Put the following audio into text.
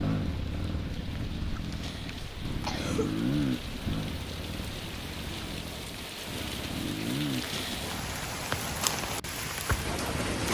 (no speech)